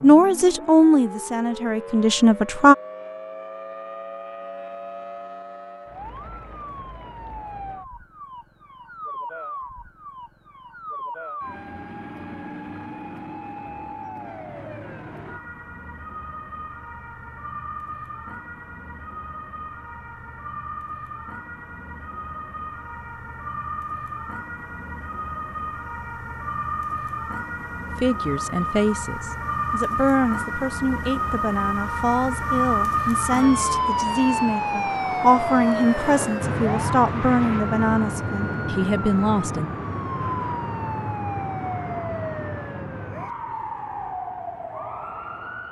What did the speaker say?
Nor is it only the sanitary condition of a tribe. Figures and faces. As it burns, the person who ate the banana falls ill and sends to the disease maker, offering him presents if he will stop burning the banana skin. He had been lost in